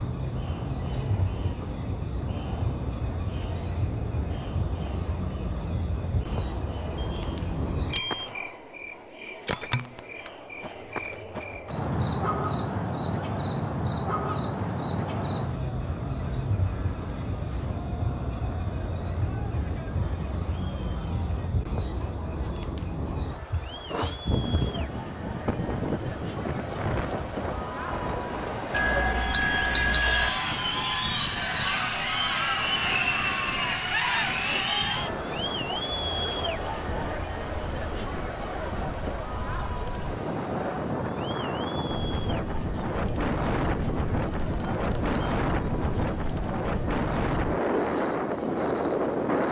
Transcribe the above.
(no speech)